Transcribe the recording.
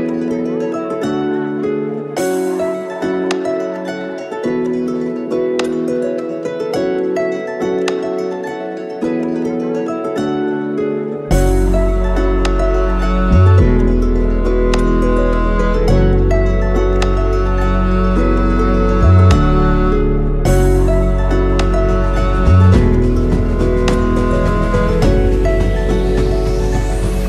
(no speech)